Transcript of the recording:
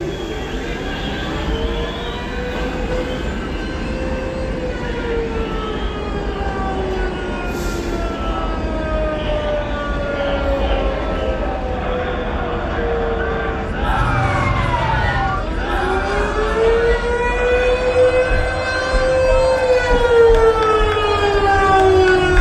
(no speech)